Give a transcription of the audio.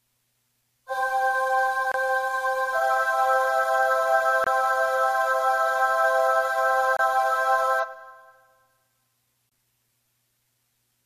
(no speech)